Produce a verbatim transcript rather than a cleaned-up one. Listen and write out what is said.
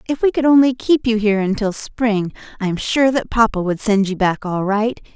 If we could only keep you here until spring, I'm sure that Papa would send you back all right.